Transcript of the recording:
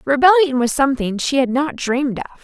Rebellion was something she had not dreamed of.